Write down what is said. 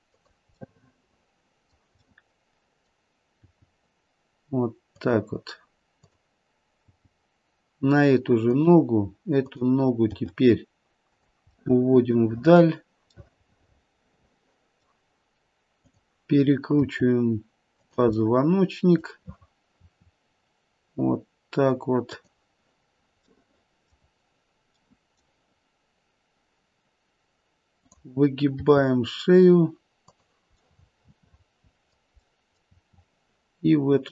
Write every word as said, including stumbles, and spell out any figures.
Вот так вот. На эту же ногу, эту ногу теперь уводим вдаль. Перекручиваем позвоночник. Вот так вот. Выгибаем шею. И в эту